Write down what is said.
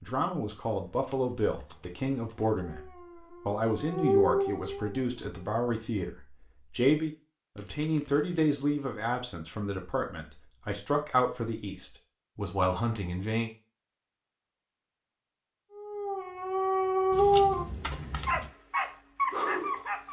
The drama was called Buffalo Bill, the King of Bordermen. While I was in New York, it was produced at the Bowery Theatre. J.B. Obtaining 30 days' leave of absence from the department, I struck out for the East. Was while hunting in vain.